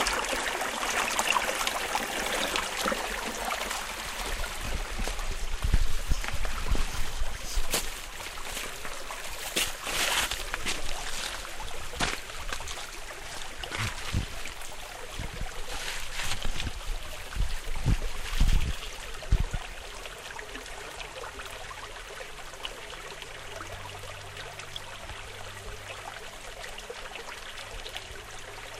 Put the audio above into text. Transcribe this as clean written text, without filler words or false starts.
(no speech)